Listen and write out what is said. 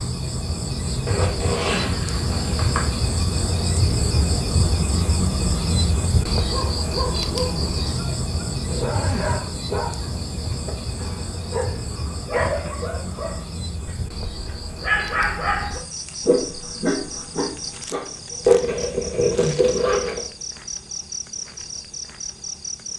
(no speech)